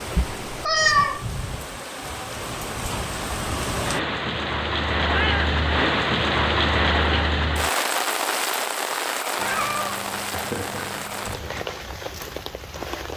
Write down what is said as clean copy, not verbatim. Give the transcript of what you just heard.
(no speech)